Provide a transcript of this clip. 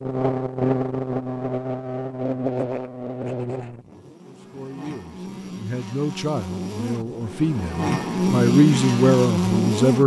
Years, and had no child, male or female, by reason whereof he was ever